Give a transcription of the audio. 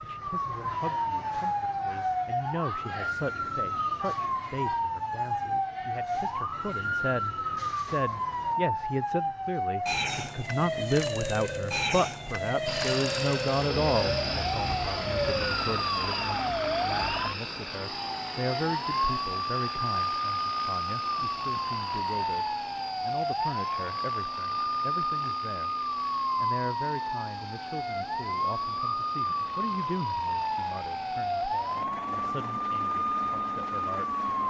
She kisses and hugs me, and comforts me, and you know she has such faith in her fancy. He had kissed her foot and said—yes, he had said it clearly, he could not live without her. "But, perhaps, there is no God at all," Raskolnikov answered with a sort of malignant laugh, and looked at her. "They are very good people, very kind," answered Tanya, who still seemed bewildered. "And all the furniture, everything is there. And they are very kind, and the children, too, often come to see me. What are you doing to me?" she muttered, turning pale, and a sudden anguish clutched at her heart.